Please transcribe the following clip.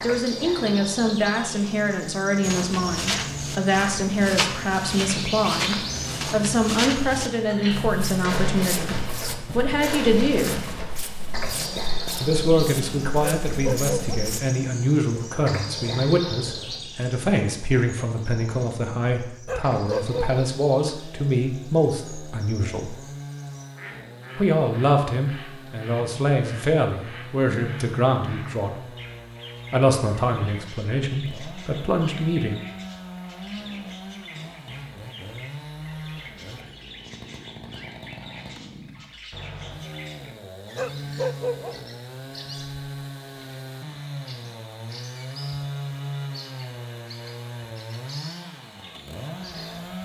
There was an inkling of some vast inheritance already in his mind, a vast inheritance perhaps misapplied, of some unprecedented importance and opportunity. What had you to do? For this work it is required that we investigate any unusual occurrence we may witness, and a face peering from the pinnacle of the high tower of the palace was, to me, most unusual. We all loved him, and all slaves fairly worshipped the ground he trod. I lost no time in explanation, but plunged immediately.